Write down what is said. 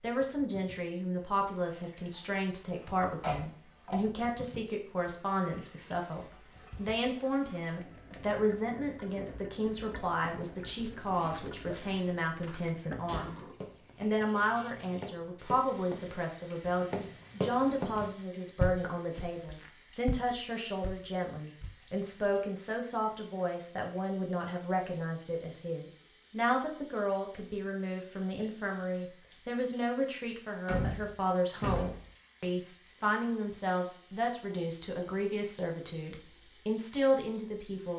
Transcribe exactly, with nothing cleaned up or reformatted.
There were some gentry whom the populace had constrained to take part with him, and who kept a secret correspondence with Suffolk. They informed him that resentment against the king's reply was the chief cause which retained the malcontents in arms, and that a milder answer would probably suppress the rebellion. John deposited his burden on the table, then touched her shoulder gently, and spoke in so soft a voice that one would not have recognized it as his. Now that the girl could be removed from the infirmary, there was no retreat for her but her father's home. Priests, finding themselves thus reduced to a grievous servitude, instilled into the people